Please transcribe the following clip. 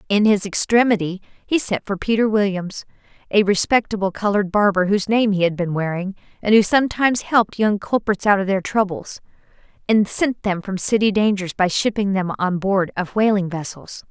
In his extremity, he sent for Peter Williams, a respectable colored barber whose name he had been wearing, and who sometimes helped young culprits out of their troubles, and sent them from city dangers by shipping them on board of whaling vessels.